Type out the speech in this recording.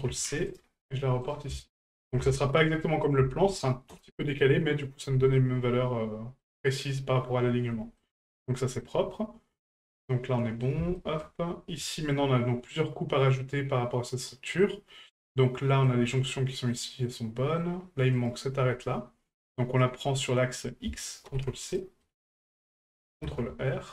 CTRL-C, et je la reporte ici. Donc ça ne sera pas exactement comme le plan, c'est un tout petit peu décalé, mais du coup ça nous donne les mêmes valeurs précises par rapport à l'alignement. Donc ça c'est propre. Donc là on est bon. Hop. Ici maintenant on a donc plusieurs coupes à rajouter par rapport à cette structure. Donc là on a les jonctions qui sont ici, elles sont bonnes. Là il me manque cette arête là. Donc on la prend sur l'axe X, CTRL-C, CTRL-R.